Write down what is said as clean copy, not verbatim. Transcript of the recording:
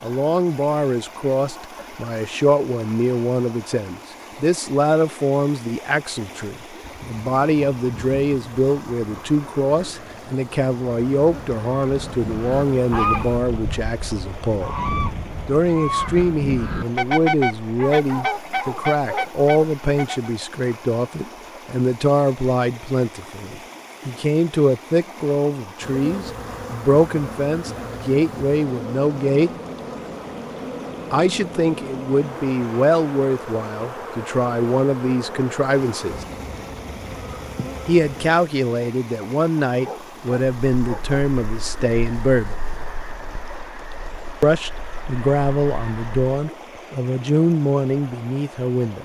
A long bar is crossed by a short one near one of its ends. This latter forms the axle tree. The body of the dray is built where the two cross, and the cattle are yoked or harnessed to the long end of the bar, which acts as a pole. During extreme heat, when the wood is ready to crack, all the paint should be scraped off it and the tar applied plentifully. He came to a thick grove of trees, a broken fence, a gateway with no gate. I should think it would be well worthwhile to try one of these contrivances. He had calculated that one night would have been the term of his stay in Bourbon. Brushed the gravel on the dawn of a June morning beneath her window.